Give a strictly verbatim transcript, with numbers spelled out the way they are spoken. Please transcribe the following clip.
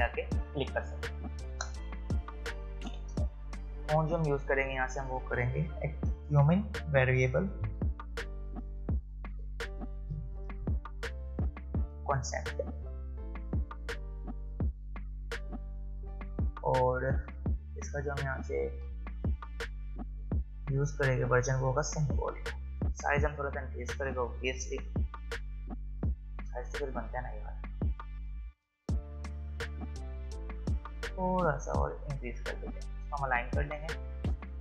आके क्लिक कर सकते हैं। फॉन्ट जो हम यूज करेंगे यहाँ से हम वो करेंगे ह्यूमन वेरिएबल कॉन्सेप्ट, और इसका जो हम यहाँ से यूज करेंगे वर्जन वो होगा सिंबल। साइज हम थोड़ा सा इंक्रीज करेंगे ऑब्वियसली, साइज तो फिर बनता है ना यार, थोड़ा सा और इंक्रीज कर देंगे, हम अलाइन कर लेंगे।